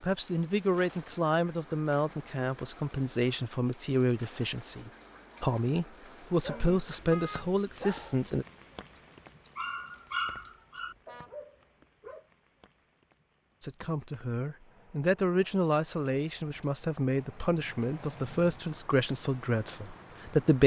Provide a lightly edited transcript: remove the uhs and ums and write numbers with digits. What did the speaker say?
Perhaps the invigorating climate of the mountain camp was compensation for material deficiency. Tommy, who was supposed to spend his whole existence in had come to her, in that original isolation which must have made the punishment of the first transgression so dreadful, that the